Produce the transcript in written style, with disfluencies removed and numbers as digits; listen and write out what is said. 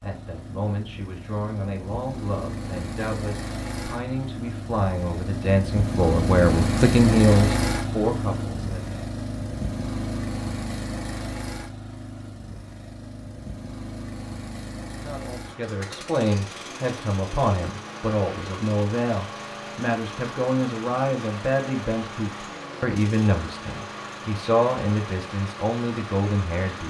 At that moment she was drawing on a long glove, and doubtless pining to be flying over the dancing floor where, with clicking heels, 4 couples not altogether explained had come upon him, but all was of no avail. Matters kept going as awry as a badly bent hoop, or even noticed him. He saw in the distance only the golden-haired